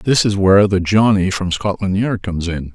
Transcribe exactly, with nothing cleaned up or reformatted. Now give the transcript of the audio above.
This is where the Johnny from Scotland Yard comes in.